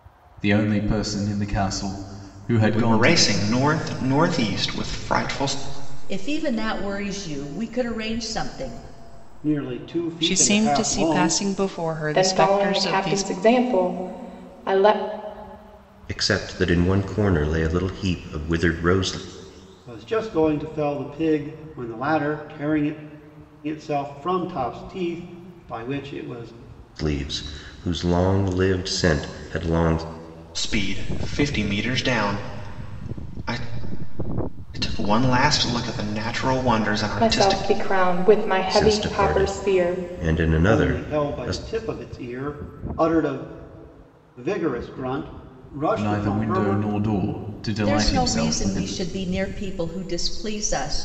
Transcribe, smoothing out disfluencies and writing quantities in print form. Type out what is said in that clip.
The only person in the castle who had gone... We were racing northeast with frightful... If even that worries you, we could arrange something. Nearly 2 feet. She seemed to see passing before her the specters of these... example, I leapt... Except that in one corner lay a little heap of withered roses. I was just going to fell the pig when the latter, tearing itself from Top's teeth, by which it was... leaves, whose long-lived scent had long... Speed, 50 meters down. I took one last look at the natural wonders and artistic... Myself be crowned with my heavy copper spear. And in another... held by the tip of its ear, uttered a vigorous grunt, rushed neither window nor door to delight himself. There's no reason we should be near people who displease us.